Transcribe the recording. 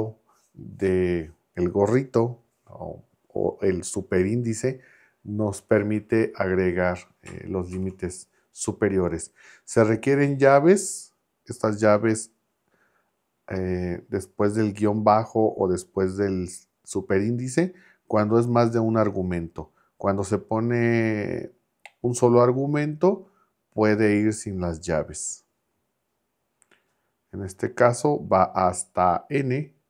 del gorrito o el superíndice nos permite agregar los límites superiores. Se requieren llaves. Estas llaves después del guión bajo o después del superíndice, cuando es más de un argumento. Cuando se pone un solo argumento, puede ir sin las llaves. En este caso va hasta N